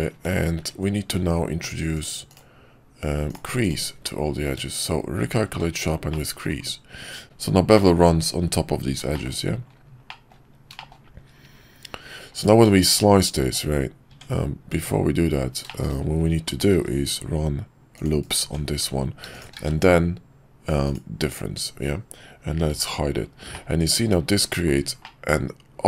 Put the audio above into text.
And we need to now introduce crease to all the edges. So recalculate sharpen with crease. So now bevel runs on top of these edges, yeah? So now when we slice this, right, before we do that, what we need to do is run loops on this one, and then difference, yeah? And let's hide it. And you see now this creates an